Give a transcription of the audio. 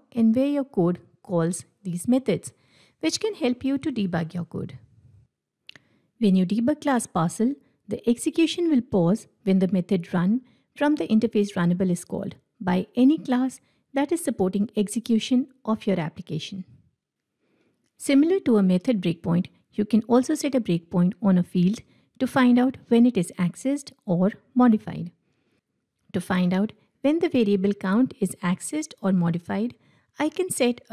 and where your code calls these methods, which can help you to debug your code. When you debug class parcel, the execution will pause when the method run from the interface runnable is called by any class that is supporting execution of your application. Similar to a method breakpoint, you can also set a breakpoint on a field to find out when it is accessed or modified. To find out when the variable count is accessed or modified, I can set